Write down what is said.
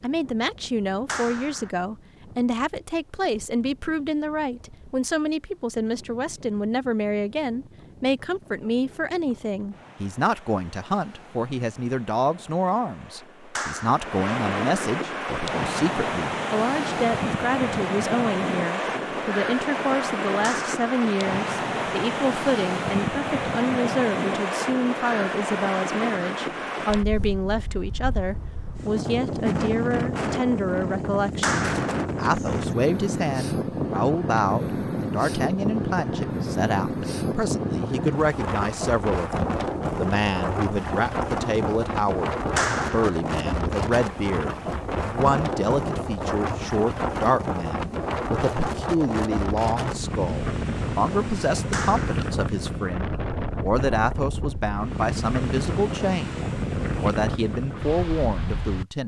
I made the match, 4 years ago, and to have it take place and be proved in the right, when so many people said Mr. Weston would never marry again, may comfort me for anything. He's not going to hunt, for he has neither dogs nor arms. He's not going on a message, for he goes secretly. A large debt of gratitude was owing here, for the intercourse of the last 7 years, the equal footing and perfect unreserve which had soon followed Isabella's marriage, on their being left to each other, was yet a dearer, tenderer recollection. Athos waved his hand, Raoul bowed, and D'Artagnan and Planchet set out. Presently he could recognize several of them. The man who had rapped the table at Howard, a burly man with a red beard, one delicate-featured, short, dark man with a peculiarly long skull, longer possessed the confidence of his friend, or that Athos was bound by some invisible chain, or that he had been forewarned of the lieutenant.